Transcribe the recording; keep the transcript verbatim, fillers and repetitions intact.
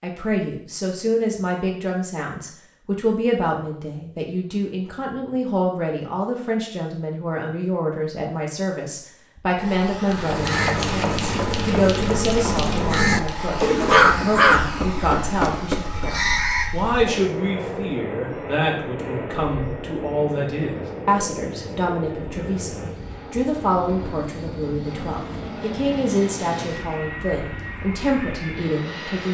I pray you, so soon as my big drum sounds, which will be about midday, that you do incontinently hold ready all the French gentlemen who are under your orders at my service, by command of my brother the Prince of Wales, to go to the said assault along with my foot, and I hope that, with God's help, we shall perish. Why should we fear that which will come to all that is? Ambassadors, Dominic of Treviso, drew the following portrait of Louis the Twelfth. The king is in stature tall and thin, and temperate in eating, taking